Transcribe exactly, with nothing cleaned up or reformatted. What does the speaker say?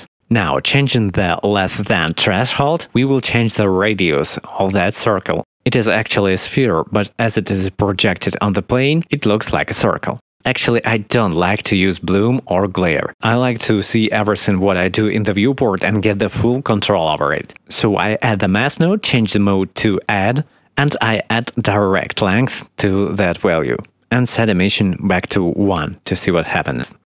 Now, changing the less than threshold, we will change the radius of that circle. It is actually a sphere, but as it is projected on the plane, it looks like a circle. Actually, I don't like to use bloom or glare. I like to see everything what I do in the viewport and get the full control over it. So I add the mask node, change the mode to add, and I add direct length to that value, and set emission back to one to see what happens.